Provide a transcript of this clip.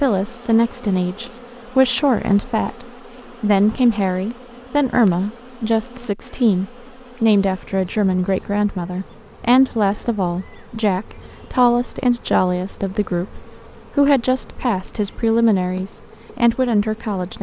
Phyllis, the next in age, was short and fat. Then came Harry, then Irma, just 16, named after a German great-grandmother, and last of all, Jack, tallest and jolliest of the group, who had just passed his preliminaries, and would enter college